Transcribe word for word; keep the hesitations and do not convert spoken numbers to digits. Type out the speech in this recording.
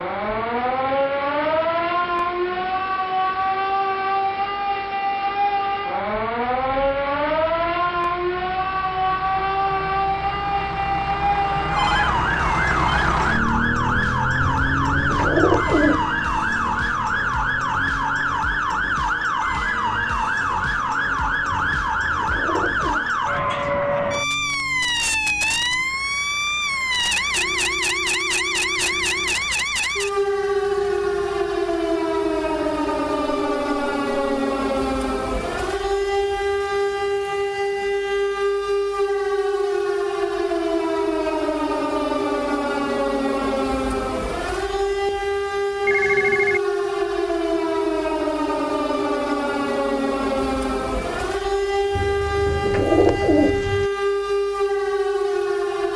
(no speech)